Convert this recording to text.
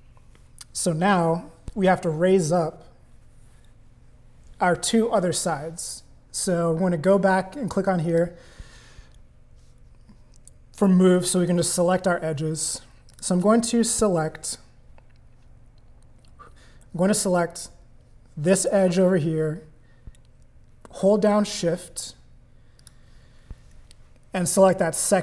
So now we have to raise up our two other sides. So I'm going to go back and click on here for move so we can just select our edges. So I'm going to select this edge over here, hold down Shift, and select that second